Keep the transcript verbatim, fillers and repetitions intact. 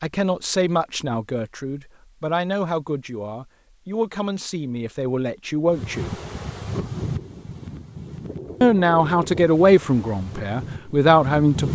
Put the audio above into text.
I cannot say much now, Gertrude, but I know how good you are. You will come and see me if they will let you, won't you? I know now how to get away from Granpere without having to